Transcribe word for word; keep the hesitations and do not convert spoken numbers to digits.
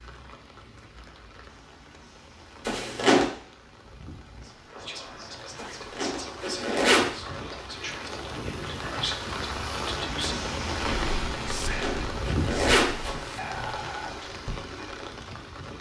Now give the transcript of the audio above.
(no speech)